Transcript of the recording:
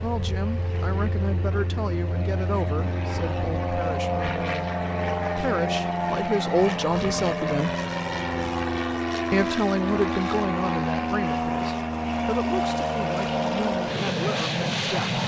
"Well, Jim, I reckon I'd better tell you and get it over," said old Parrish gloomily. Parrish, like his old jaunty self again, way of telling what had been going on in that brain of his. "But it looks to me like you knew Aunt River meant death.